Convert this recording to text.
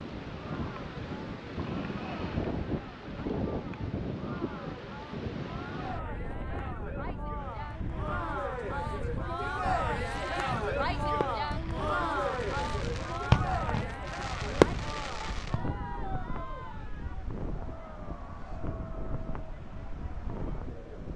(no speech)